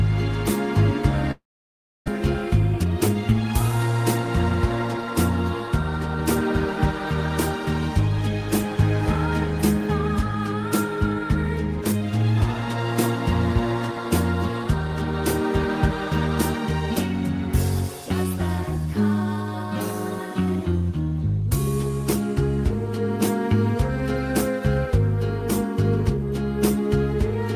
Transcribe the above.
(no speech)